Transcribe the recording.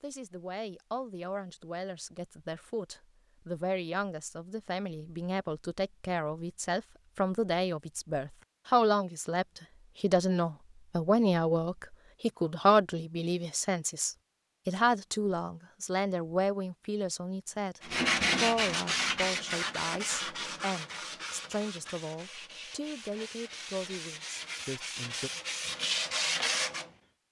This is the way all the orange dwellers get their food, the very youngest of the family being able to take care of itself from the day of its birth. How long he slept, he doesn't know, but when he awoke, he could hardly believe his senses. It had 2 long, slender waving feelers on its head, 4 large ball-shaped eyes, and, strangest of all, 2 delicate floaty wings.